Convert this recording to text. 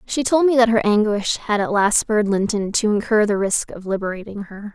She told me that her anguish had at last spurred Linton to incur the risk of liberating her.